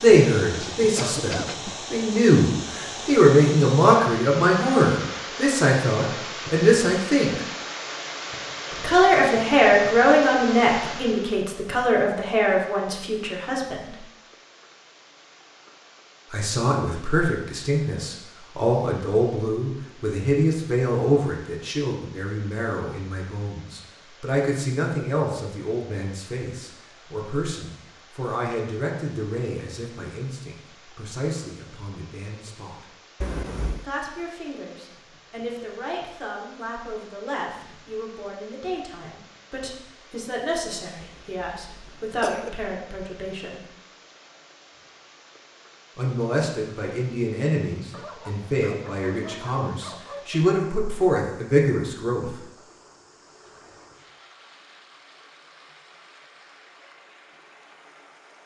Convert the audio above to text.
They heard, they suspect, they knew. They were making a mockery of my horror. This I thought, and this I think. The color of the hair growing on the neck indicates the color of the hair of one's future husband. I saw it with perfect distinctness, all a dull blue, with a hideous veil over it that chilled the very marrow in my bones. But I could see nothing else of the old man's face or person, for I had directed the ray as if by instinct, precisely upon the damned spot. Clasp your fingers, and if the right thumb lap over the left, you were born in the daytime. But is that necessary? He asked, without apparent perturbation. Unmolested by Indian enemies, and veiled by a rich commerce, she would have put forth a vigorous growth.